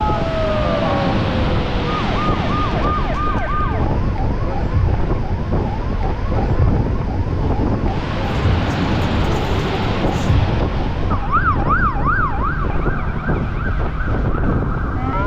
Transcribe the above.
(no speech)